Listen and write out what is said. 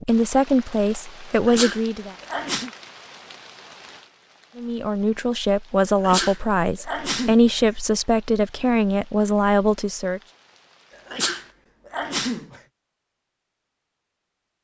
In the second place, it was agreed that enemy or neutral ship was a lawful prize. Any ship suspected of carrying it was liable to search